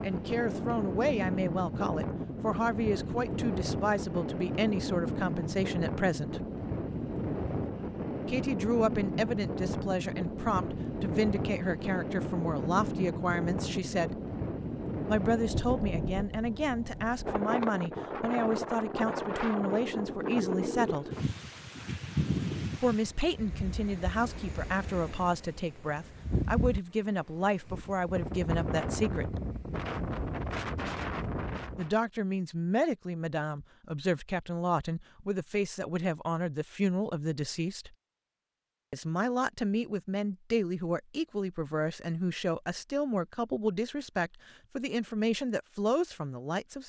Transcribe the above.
and care thrown away, I may well call it, for Harvey is quite too despisable to be any sort of compensation at present." Katie drew up in evident displeasure and prompt to vindicate her character for more lofty acquirements. She said, "My brothers told me again and again to ask for my money when I always thought accounts between relations were easily settled." "Poor Miss Peyton," continued the housekeeper after a pause to take breath, "I would have given up life before I would have given up that secret." "The doctor means medically, madame," observed Captain Lawton, with a face that would have honored the funeral of the deceased. "It's my lot to meet with men daily who are equally perverse and who show a still more culpable disrespect for the information that flows from the lights of